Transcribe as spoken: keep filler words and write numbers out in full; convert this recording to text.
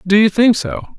Do you think so?